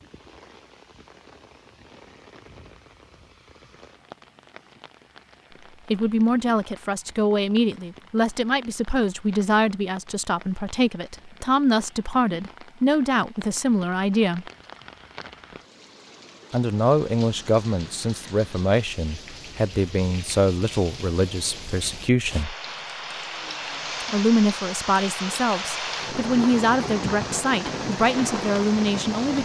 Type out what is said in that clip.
It would be more delicate for us to go away immediately, lest it might be supposed we desired to be asked to stop and partake of it. Tom thus departed, no doubt with a similar idea. Under no English government since the Reformation had there been so little religious persecution. Or luminiferous bodies themselves, but when he is out of their direct sight, the brightness of their illumination only